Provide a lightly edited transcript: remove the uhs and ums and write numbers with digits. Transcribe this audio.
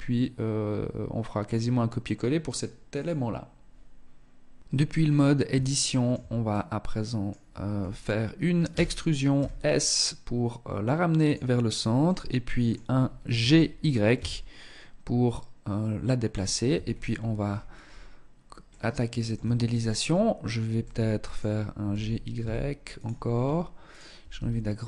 puis on fera quasiment un copier-coller pour cet élément-là. Depuis le mode édition, on va à présent faire une extrusion S pour la ramener vers le centre, et puis un GY pour la déplacer, et puis on va attaquer cette modélisation. Je vais peut-être faire un GY encore, j'ai envie d'agrandir